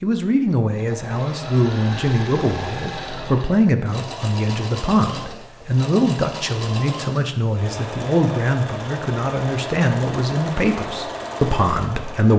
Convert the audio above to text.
He was reading away as Alice, Lulu, and Jimmy Wibblewobble were playing about on the edge of the pond, and the little duck children made so much noise that the old grandfather could not understand what was in the papers. The pond and the